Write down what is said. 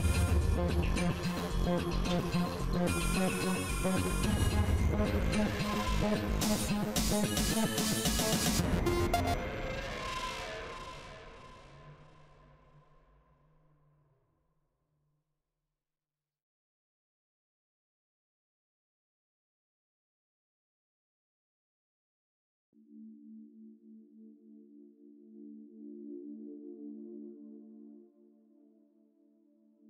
(no speech)